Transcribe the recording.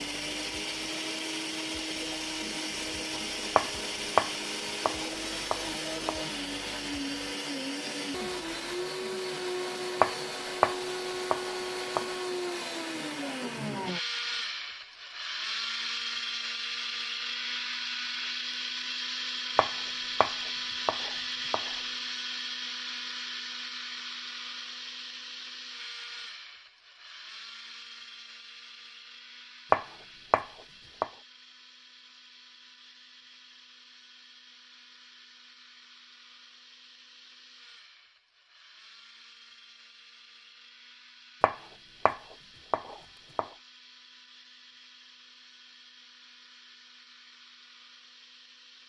(no speech)